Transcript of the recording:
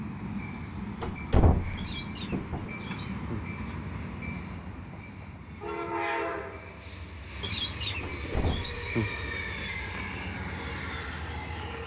mm